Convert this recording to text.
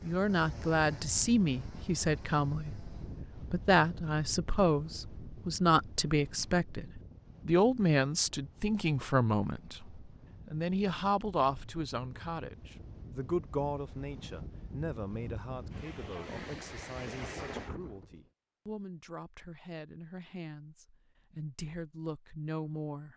"You're not glad to see me," he said calmly. But that, I suppose, was not to be expected. The old man stood thinking for a moment, and then he hobbled off to his own cottage. The good God of nature never made a heart capable of exercising such cruelty. The woman dropped her head in her hands and dared look no more.